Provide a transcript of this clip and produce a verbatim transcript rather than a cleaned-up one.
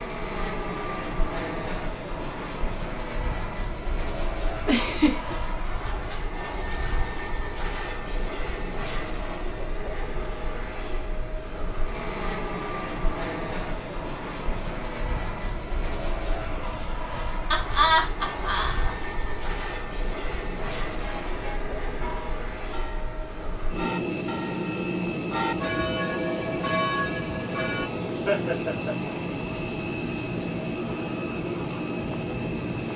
(no speech)